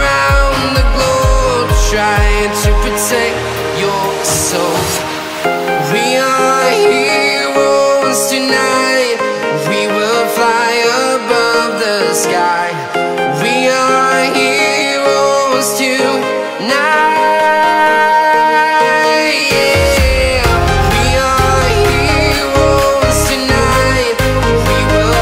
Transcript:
around the globe, trying to protect your soul. We are heroes tonight. We will fly above the sky. We are heroes tonight.